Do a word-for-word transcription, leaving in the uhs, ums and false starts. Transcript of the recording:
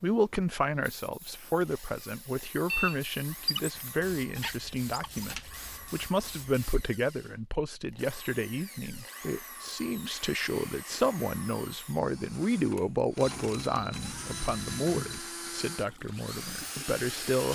We will confine ourselves, for the present, with your permission, to this very interesting document, which must have been put together and posted yesterday evening. It seems to show that someone knows more than we do about what goes on upon the moor, said Doctor Mortimer. Better still,